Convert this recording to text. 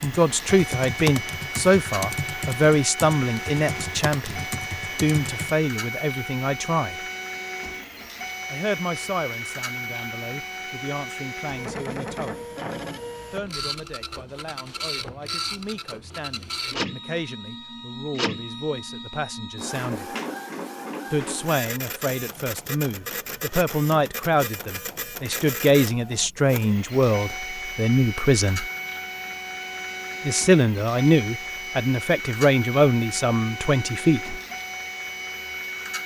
In God's truth, I had been, so far, a very stumbling, inept champion, doomed to failure with everything I tried. I heard my siren sounding down below, with the answering clangs here in the turret. Fernwood on the deck by the lounge oval, I could see Miko standing, and occasionally the roar of his voice at the passengers sounded. Stood swaying, afraid at first to move. The purple night crowded them. They stood gazing at this strange world, their new prison. This cylinder, I knew, had an effective range of only some 20 feet.